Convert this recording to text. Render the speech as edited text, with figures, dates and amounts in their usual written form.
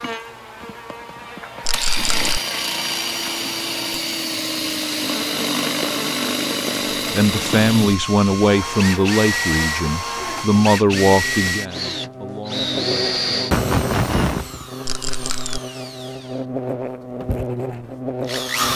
And the families went away from the lake region. The mother walked again along the lake.